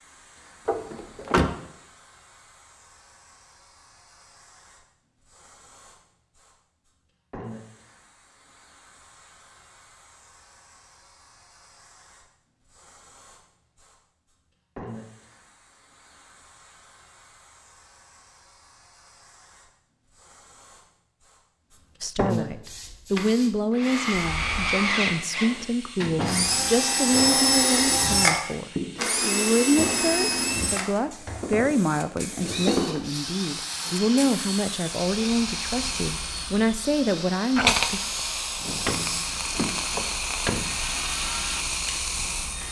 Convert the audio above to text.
Starlight, the wind blowing as now, gentle and sweet and cool, just the wind you were once sighed for. Wouldn't it, sir? said Gluck. Very mildly and significantly indeed. You will know how much I have already learned to trust you when I say that what I am about to